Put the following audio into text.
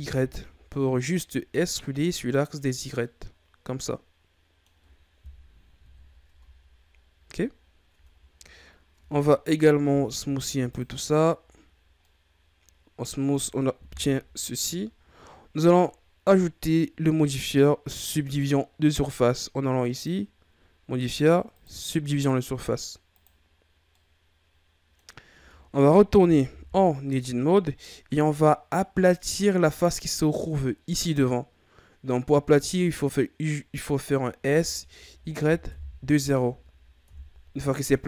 Y pour juste S relié sur l'axe des Y, comme ça. Ok. On va également smoothier un peu tout ça. En smooth, on obtient ceci. Nous allons ajouter le modifier subdivision de surface en allant ici. Modifier subdivision de surface. On va retourner en Edit Mode et on va aplatir la face qui se trouve ici devant. Donc pour aplatir, il faut faire un S, Y, 2, 0. Une fois que c'est